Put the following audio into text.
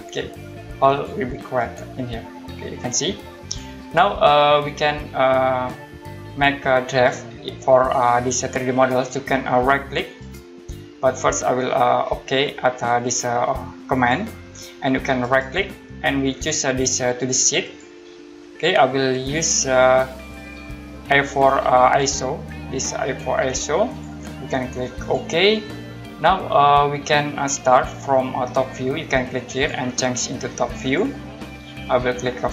Okay, all will be correct in here. Okay, you can see. Now we can make a draft for this 3D model. You can right click, but first I will OK at this command, and you can right click and we choose this to the sheet. Okay, I will use A4 ISO. This A4 ISO. You can click OK. Now we can start from top view. You can click here and change into top view. I will click